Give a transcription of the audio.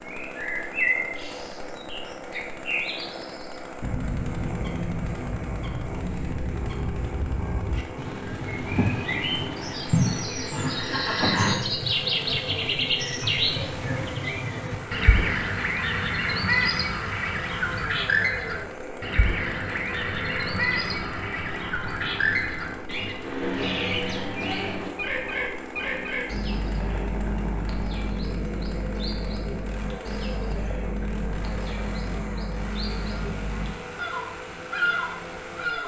(no speech)